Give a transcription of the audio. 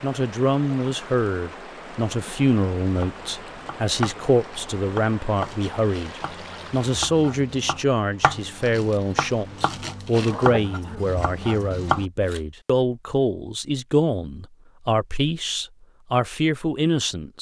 Not a drum was heard, not a funeral note, as his corpse to the rampart we hurried. Not a soldier discharged his farewell shot, or the grave where our hero we buried. Old cause is gone, our peace, our fearful innocence.